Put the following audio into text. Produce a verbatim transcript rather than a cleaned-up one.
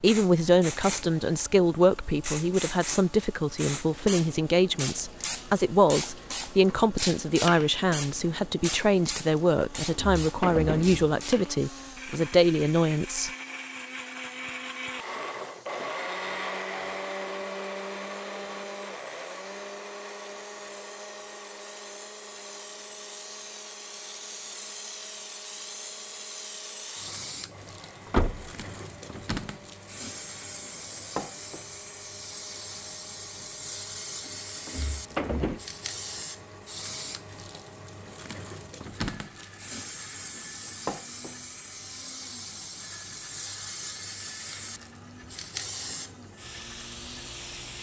Even with his own accustomed and skilled work people, he would have had some difficulty in fulfilling his engagements. As it was, the incompetence of the Irish hands, who had to be trained to their work at a time requiring unusual activity, was a daily annoyance.